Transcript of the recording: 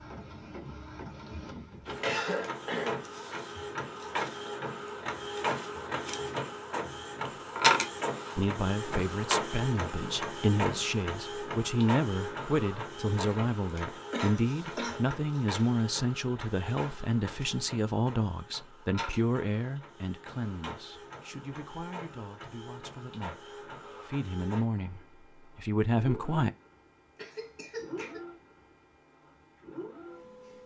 By a favorite spaniel bitch in his chaise, which he never quitted till his arrival there. Indeed, nothing is more essential to the health and efficiency of all dogs than pure air and cleanliness. Should you require your dog to be watchful at night, feed him in the morning. If you would have him quiet,